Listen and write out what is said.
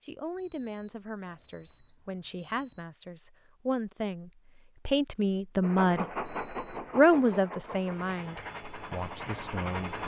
She only demands of her masters, when she has masters, one thing: paint me the mud. Rome was of the same mind. Watch the stone